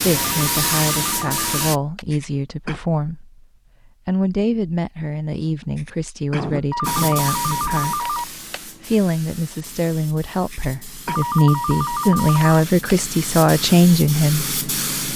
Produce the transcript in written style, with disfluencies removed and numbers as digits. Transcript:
This made the hardest task of all easier to perform, and when David met her in the evening, Christy was ready to play out in the park, feeling that Mrs. Sterling would help her, if need be. Instantly, however, Christy saw a change in him.